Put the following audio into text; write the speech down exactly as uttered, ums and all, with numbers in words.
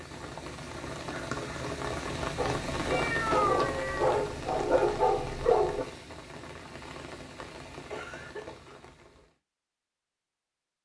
(no speech)